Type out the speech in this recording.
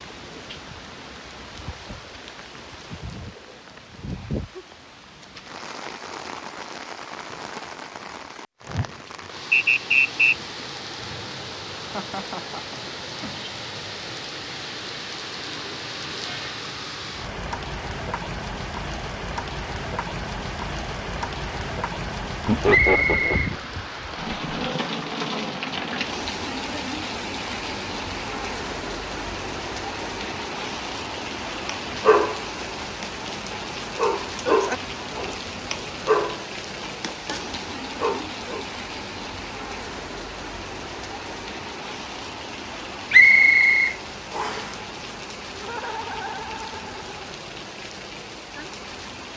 (no speech)